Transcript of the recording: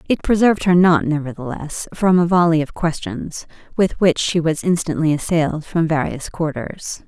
It preserved her not, nevertheless, from a volley of questions, with which she was instantly assailed from various quarters.